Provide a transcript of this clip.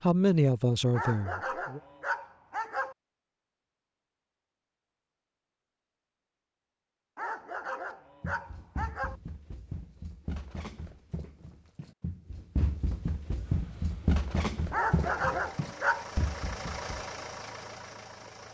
How many of us are there?